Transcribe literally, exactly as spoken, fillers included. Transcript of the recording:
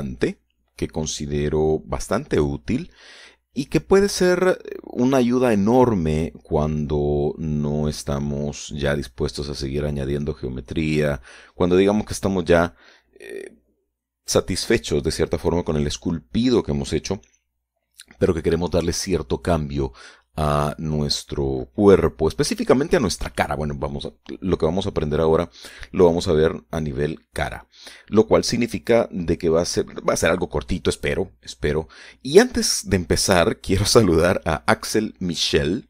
que considero bastante útil y que puede ser una ayuda enorme cuando no estamos ya dispuestos a seguir añadiendo geometría, cuando digamos que estamos ya eh, satisfechos de cierta forma con el esculpido que hemos hecho, pero que queremos darle cierto cambio a nuestro cuerpo, específicamente a nuestra cara. Bueno, vamos a, lo que vamos a aprender ahora lo vamos a ver a nivel cara, lo cual significa de que va a ser, va a ser algo cortito, espero, espero. Y antes de empezar, quiero saludar a Axel Michel,